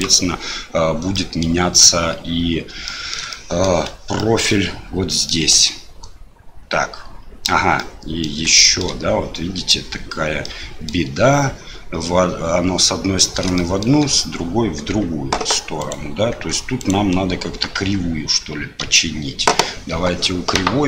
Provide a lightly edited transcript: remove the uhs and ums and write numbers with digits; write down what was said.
Соответственно, будет меняться и профиль вот здесь. Так, ага, и еще, да, вот видите, такая беда. Оно с одной стороны в одну, с другой в другую сторону, да, то есть тут нам надо как-то кривую, что ли, починить. Давайте у кривой